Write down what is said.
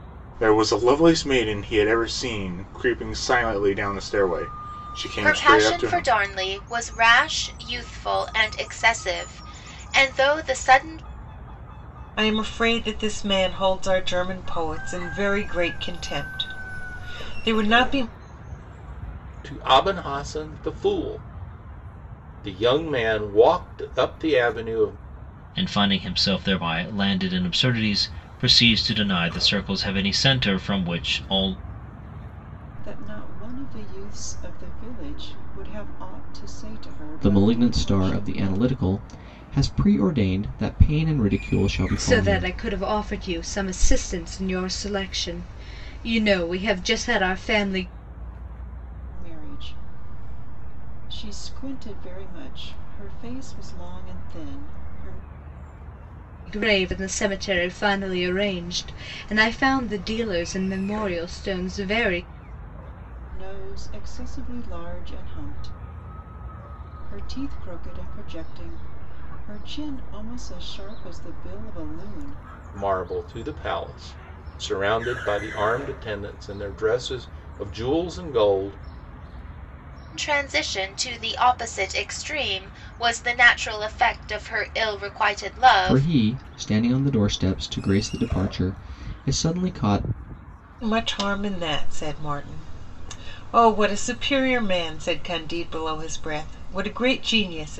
There was the loveliest maiden he had ever seen, creeping silently down the stairway. She came straight up to him. Her passion for Darnley was rash, youthful, and excessive, and though the sudden... I am afraid that this man holds our German poets in very great contempt. They would not be... To Aben Hassan the fool. The young man walked up the avenue and finding himself thereby landed in absurdities, proceeds to deny that circles have any center from which all... That not one of the youths of the village would have aught to say to her. The malignant star of the analytical has preordained that pain and ridicule shall be so that I could have offered you some assistance in your selection. You know, we have just had our family marriage. She squinted very much. Her face was long and thin. Her grave in the cemetery finally arranged, and I found the dealers in memorial stones very... Nose excessively large and humped. Her teeth crooked and projecting. Her chin almost as sharp as the bill of a loon. Marble to the palace, surrounded by the armed attendants in their dresses of jewels and gold. Transition to the opposite extreme was the natural effect of her ill-requited love. For he, standing on the doorsteps to grace the departure, is suddenly caught. Much harm in that, said Martin. Oh, what a superior man, said Candide below his breath. What a great genius.